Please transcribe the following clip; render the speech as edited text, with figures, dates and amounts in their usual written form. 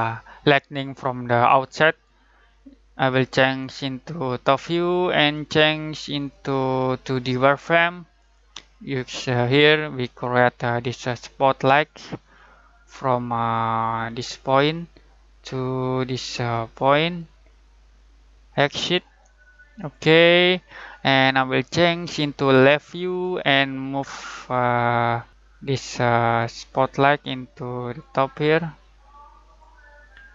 lightning from the outside. I will change into top view and change into 2D wireframe. Here we create this spotlight from this point to this point, exit. Okay, and I will change into left view and move this spotlight into the top here.